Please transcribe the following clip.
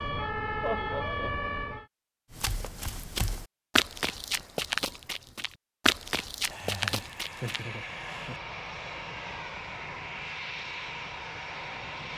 (no speech)